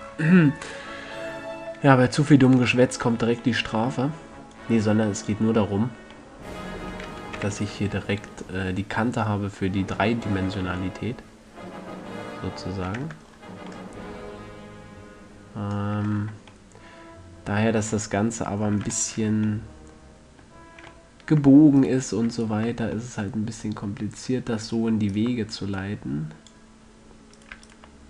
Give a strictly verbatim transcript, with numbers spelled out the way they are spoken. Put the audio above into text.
Ja, bei zu viel dummem Geschwätz kommt direkt die Strafe. Nee, sondern es geht nur darum, dass ich hier direkt äh, die Kante habe für die Dreidimensionalität. Sozusagen. Ähm, daher, dass das Ganze aber ein bisschen gebogen ist und so weiter, ist es halt ein bisschen kompliziert, das so in die Wege zu leiten.